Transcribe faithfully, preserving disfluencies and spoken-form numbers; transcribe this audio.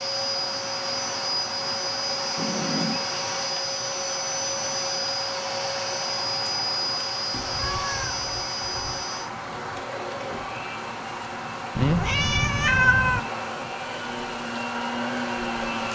Hm?